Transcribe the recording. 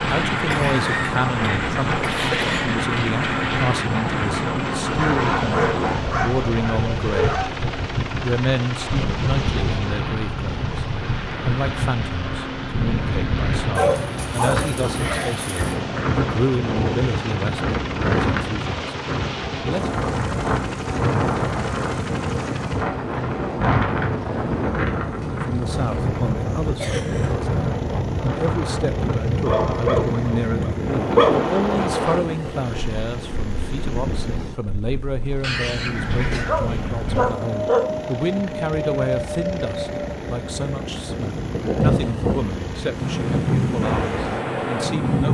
Out of the noise of cannon and trumpets, he was in the act of passing into this obscure country bordering on the grave, where men sleep nightly in their gravegrounds, and like phantoms communicate by sight. And as he thus expatiated, he grew in nobility of aspect and his enthusiasm. Let him from the south upon the other side of the Cartha, and every step that I took, I was going nearer to the beach. All these furrowing ploughshares from the feet of oxen, from a labourer here and there who was breaking up dry clods on the hole, the wind carried away a thin dust like so much smoke. Nothing of the woman, except that she had beautiful eyes, and seemed no